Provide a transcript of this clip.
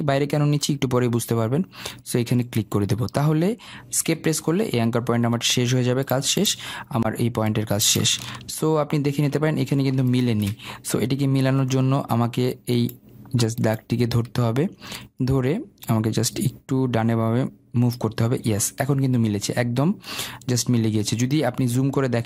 বাইরে কেন নিচ্ছি একটু পরে বুঝতে পারবেন। সো এখানে ক্লিক করে দেব, তাহলে স্কেপ প্রেস করলে এই অ্যাঙ্কার পয়েন্ট আমার শেষ হয়ে যাবে, কাজ শেষ, আমার এই পয়েন্টের কাজ শেষ। সো আপনি দেখে নিতে পারেন এখানে কিন্তু মিলেনি। সো এটিকে মিলানোর জন্য আমাকে এই জাস্ট দাগটিকে ধরতে হবে, ধরে আমাকে জাস্ট একটু ডানে বামে মুভ করতে হবে। ইয়েস, এখন কিন্তু মিলেছে, একদম জাস্ট মিলে গিয়েছে। যদি আপনি জুম করে দেখেন